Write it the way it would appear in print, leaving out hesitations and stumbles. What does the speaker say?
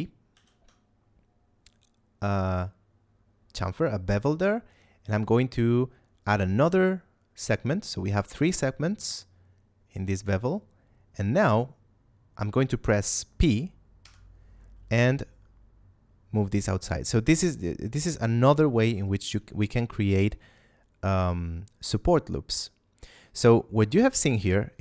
chamfer, a bevel there, and I'm going to add another segment. So we have 3 segments in this bevel, and now I'm going to press P and move this outside. So this is another way in which we can create support loops. So what you have seen here